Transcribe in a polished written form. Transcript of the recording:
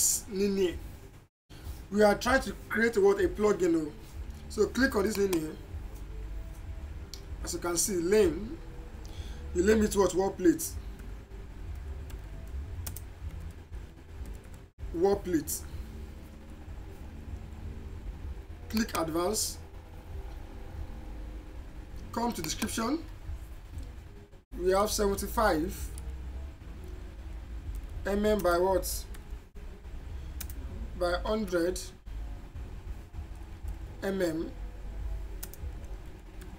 name. We are trying to create what a plugin. So click on this name. As you can see, name. You name it what? Wordplate. Wordplate. Click advance. Come to description. We have 75 mm by what? By 100 mm.